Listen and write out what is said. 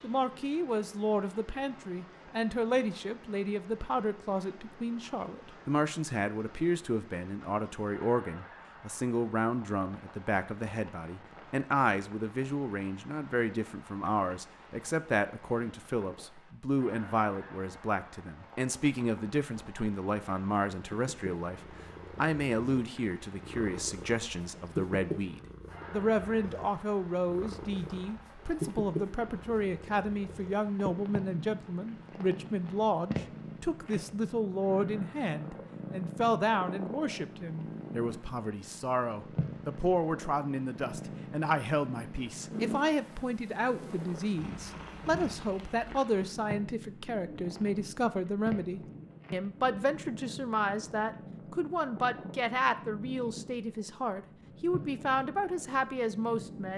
The Marquis was Lord of the Pantry, and her ladyship, Lady of the Powder Closet to Queen Charlotte. The Martians had what appears to have been an auditory organ, a single round drum at the back of the head body, and eyes with a visual range not very different from ours, except that, according to Phillips, blue and violet were as black to them. And speaking of the difference between the life on Mars and terrestrial life, I may allude here to the curious suggestions of the red weed. The Reverend Otto Rose, D.D., principal of the Preparatory Academy for Young Noblemen and Gentlemen, Richmond Lodge, took this little lord in hand, and fell down and worshipped him. There was poverty, sorrow. The poor were trodden in the dust, and I held my peace. If I have pointed out the disease, let us hope that other scientific characters may discover the remedy. But ventured to surmise that, could one but get at the real state of his heart, he would be found about as happy as most men.